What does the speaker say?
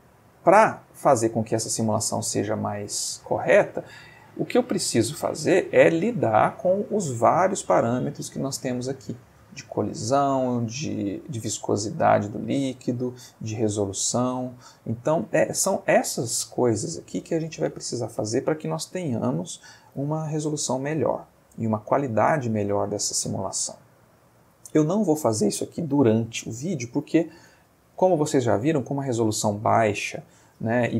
Para fazer com que essa simulação seja mais correta, o que eu preciso fazer é lidar com os vários parâmetros que nós temos aqui, de colisão, de viscosidade do líquido, de resolução. Então, são essas coisas aqui que a gente vai precisar fazer para que nós tenhamos uma resolução melhor e uma qualidade melhor dessa simulação. Eu não vou fazer isso aqui durante o vídeo, porque, como vocês já viram, com uma resolução baixa, né, e